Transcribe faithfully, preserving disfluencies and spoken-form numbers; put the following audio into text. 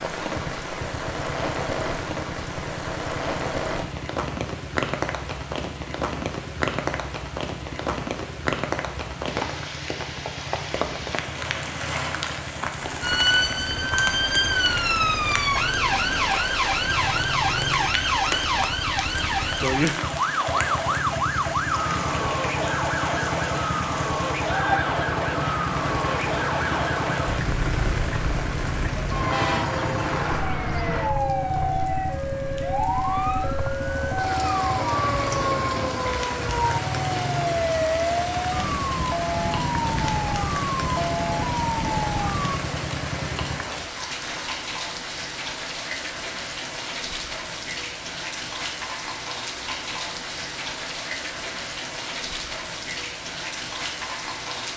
(no speech)